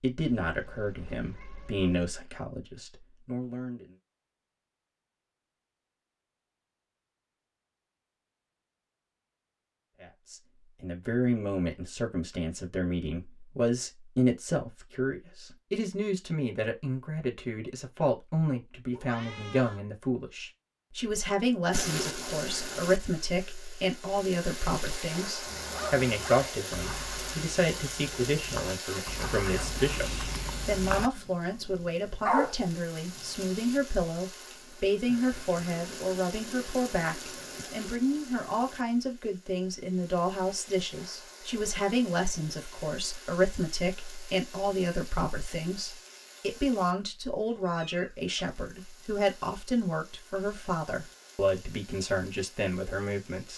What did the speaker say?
It did not occur to him, being no psychologist, nor learned in in the very moment and circumstance of their meeting was in itself curious. It is news to me that ingratitude is a fault only to be found in the young and the foolish. She was having lessons, of course, arithmetic, and all the other proper things. Having exhausted them, he decided to seek additional information from Miss Bishop. Then Mamma Florence would wait upon her tenderly, smoothing her pillow, bathing her forehead, or rubbing her poor back, and bringing her all kinds of good things in the dollhouse dishes. She was having lessons, of course, arithmetic, and all the other proper things. It belonged to old Roger, a shepherd, who had often worked for her father. Blood to be concerned just then with her movements.